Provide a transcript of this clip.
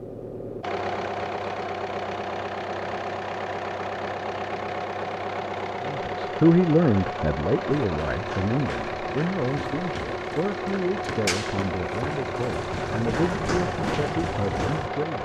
Who he learned had lately arrived from England in her own steamship for a few weeks there upon the Atlantic coast, and the visit to her prospective husband